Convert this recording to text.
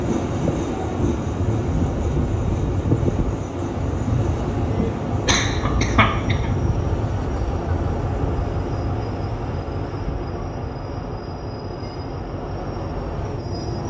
(no speech)